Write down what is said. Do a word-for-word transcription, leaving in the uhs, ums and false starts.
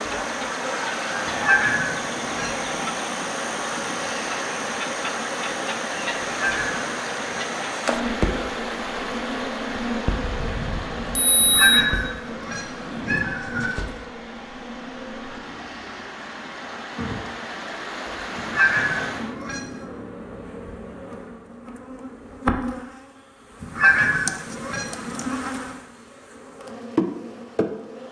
(no speech)